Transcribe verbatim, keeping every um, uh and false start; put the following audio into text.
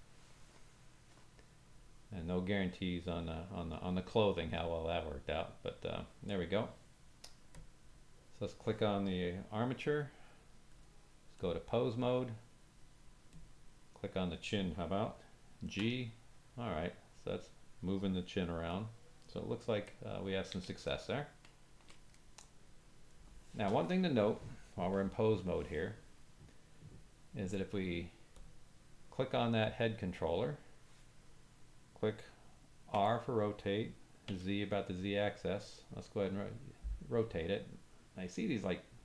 And no guarantees on the, on the, on the clothing, how well that worked out, but uh, there we go. So let's click on the armature. Let's go to pose mode. Click on the chin, how about? G. All right, so that's moving the chin around. So it looks like uh, we have some success there. Now, one thing to note while we're in pose mode here is that if we click on that head controller, click R for rotate, Z about the Z axis. Let's go ahead and ro rotate it. I see these like